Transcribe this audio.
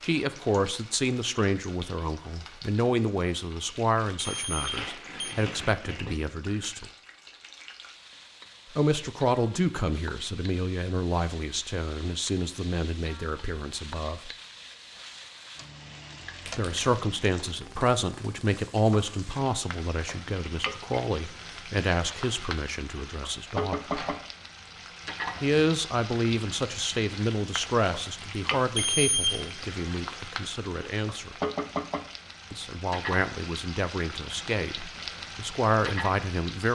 She, of course, had seen the stranger with her uncle, and knowing the ways of the squire in such matters, had expected to be introduced. "Oh, Mr. Caudle, do come here," said Amelia in her liveliest tone, as soon as the men had made their appearance above. "There are circumstances at present which make it almost impossible that I should go to Mr. Crawley and ask his permission to address his daughter. He is, I believe, in such a state of mental distress as to be hardly capable of giving me a considerate answer." And while Grantley was endeavoring to escape, the squire invited him very